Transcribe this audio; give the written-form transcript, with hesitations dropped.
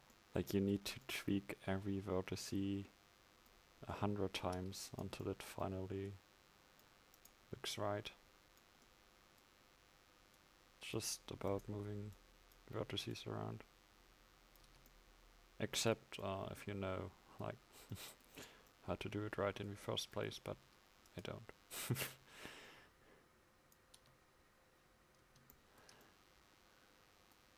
Like, you need to tweak every vertex 100 times until it finally looks right. It's just about moving vertices around. Except if you know, like, how to do it right in the first place, but I don't.